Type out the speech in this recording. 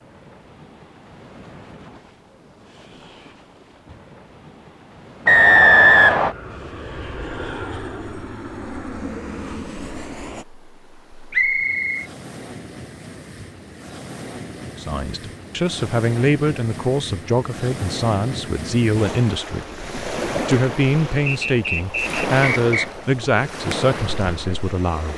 Of having laboured in the course of geography and science with zeal and industry, to have been painstaking and as exact as circumstances would allow.